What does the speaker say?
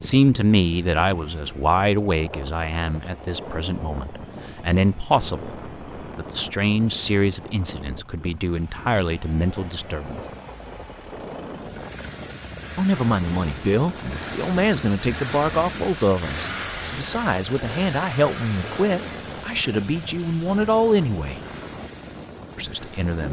seemed to me that I was as wide awake as I am at this present moment, and impossible that the strange series of incidents could be due entirely to mental disturbance. Oh, never mind the money, Bill. The old man's going to take the bark off both of us. Besides, with the hand I helped when you quit, I should have beat you and won it all anyway. Forces to enter them